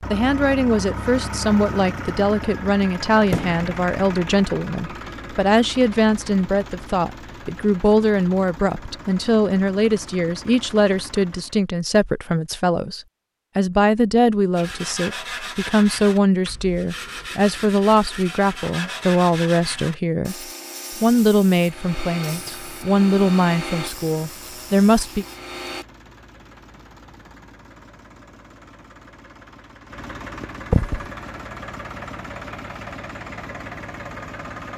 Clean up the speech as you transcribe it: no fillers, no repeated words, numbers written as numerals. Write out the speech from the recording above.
The handwriting was at first somewhat like the delicate running Italian hand of our elder gentlewoman, but as she advanced in breadth of thought, it grew bolder and more abrupt, until, in her latest years, each letter stood distinct and separate from its fellows. As by the dead we love to sit, become so wonders dear, as for the lost we grapple, though all the rest are here. One little maid from playmates, one little mind from school, there must be...